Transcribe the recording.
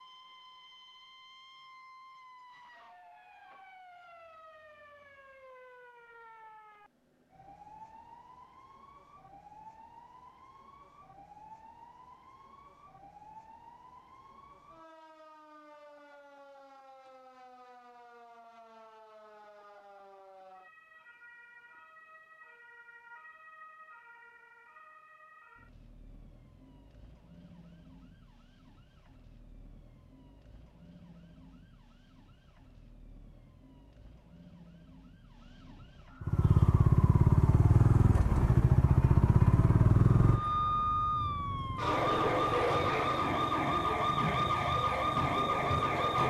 (no speech)